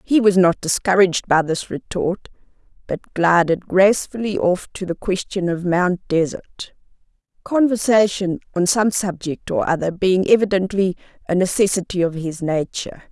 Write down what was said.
He was not discouraged by this retort, but glided gracefully off to the question of Mount Desert. Conversation on some subject or other being evidently a necessity of his nature.